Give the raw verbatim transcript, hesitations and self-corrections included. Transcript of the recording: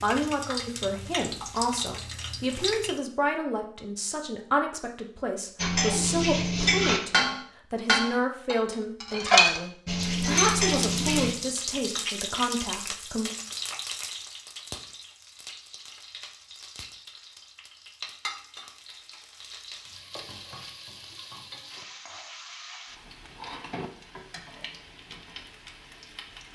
Unluckily for him, also, the appearance of his bride-elect in such an unexpected place was so appalling to him that his nerve failed him entirely. Perhaps it was a foolish distaste for the contact. Com